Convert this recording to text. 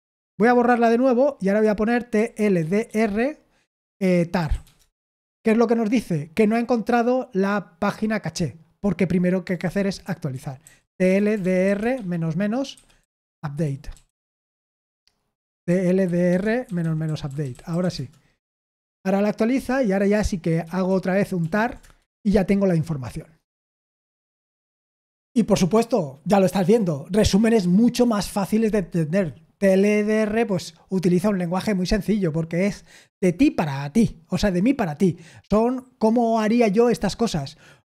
Voy a borrarla de nuevo y ahora voy a poner TLDR tar. ¿Qué es lo que nos dice? Que no ha encontrado la página caché, porque primero que hay que hacer es actualizar. TLDR update. TLDR update. Ahora sí. Ahora la actualiza y ahora ya sí que hago otra vez un tar y ya tengo la información. Y por supuesto, ya lo estás viendo, resúmenes mucho más fáciles de entender. TLDR pues utiliza un lenguaje muy sencillo porque es de ti para ti, o sea, de mí para ti. Son cómo haría yo estas cosas.